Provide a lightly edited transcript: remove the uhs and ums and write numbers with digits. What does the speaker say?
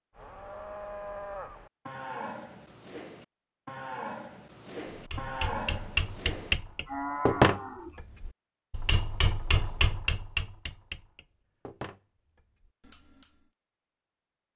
(no speech)